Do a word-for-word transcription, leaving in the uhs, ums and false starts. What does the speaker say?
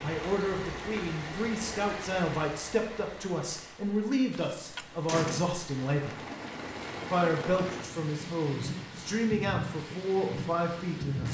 By order of the Queen, three stout Zyobites stepped up to us and relieved us of our exhausting labor. Fire belched from his hose, streaming out for four or five feet in a